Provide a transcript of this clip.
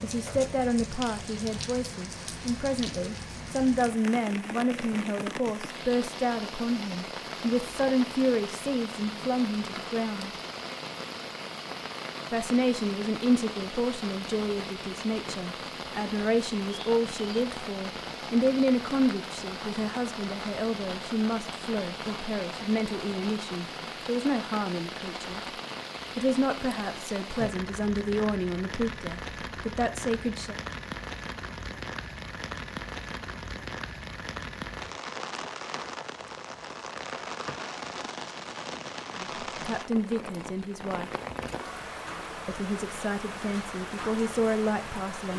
As he stepped out on the path he heard voices, and presently some dozen men, one of whom held a horse, burst out upon him, and with sudden fury seized and flung him to the ground. Fascination was an integral portion of Julia Vickers's nature. Admiration was all she lived for, and even in a convict ship with her husband at her elbow she must float or perish of mental inanition. There was no harm in the creature. It was not perhaps so pleasant as under the awning on the poop deck, but that sacred shape. Captain Vickers and his wife. To his excited fancy before he saw a light pass along